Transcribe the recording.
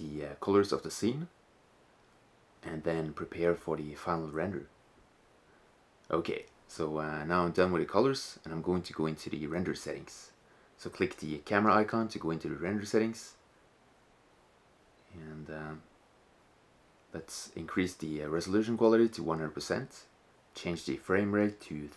the colors of the scene and then prepare for the final render. Okay, so now I'm done with the colors and I'm going to go into the render settings. So click the camera icon to go into the render settings, and let's increase the resolution quality to 100%, change the frame rate to